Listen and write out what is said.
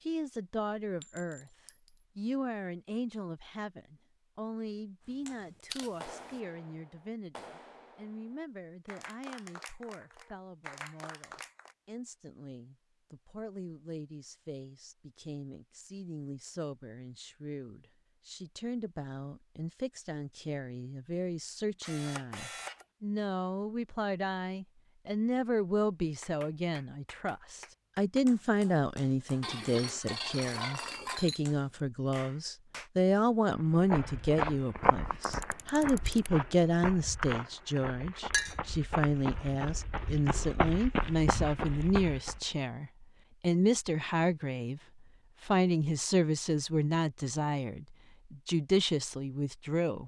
She is a daughter of earth. You are an angel of heaven. Only be not too austere in your divinity, and remember that I am a poor, fallible mortal." Instantly, the portly lady's face became exceedingly sober and shrewd. She turned about and fixed on Carrie a very searching eye. "No," replied I, "and never will be so again, I trust." "I didn't find out anything today," said Carrie, taking off her gloves. "They all want money to get you a place. How do people get on the stage, George?" she finally asked innocently. Myself in the nearest chair, and Mr. Hargrave, finding his services were not desired, judiciously withdrew.